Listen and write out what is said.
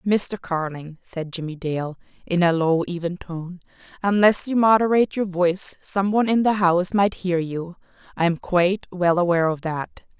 "Mr. Carling," said Jimmie Dale in a low, even tone, "unless you moderate your voice, someone in the house might hear you. I am quite well aware of that.